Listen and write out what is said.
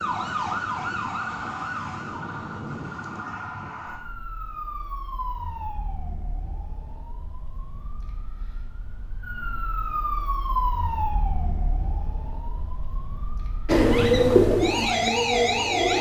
(no speech)